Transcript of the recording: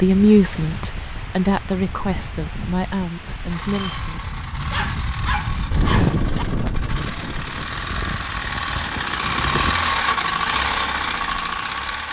the amusement, and at the request of my aunt and Millicent.